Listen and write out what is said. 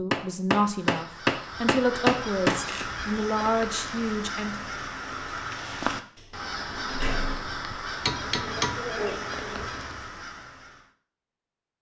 was not enough, and he looked upwards, and the large, huge,